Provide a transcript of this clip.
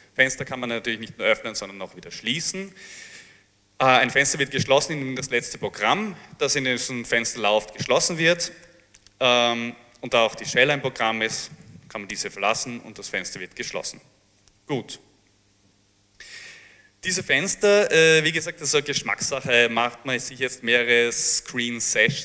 Fenster kann man natürlich nicht nur öffnen, sondern auch wieder schließen. Ein Fenster wird geschlossen, indem das letzte Programm, das in diesem Fenster läuft, geschlossen wird. Und da auch die Shell ein Programm ist, kann man diese verlassen und das Fenster wird geschlossen. Gut. Diese Fenster, wie gesagt, das ist eine Geschmackssache, macht man sich jetzt mehrere Screen-Sessions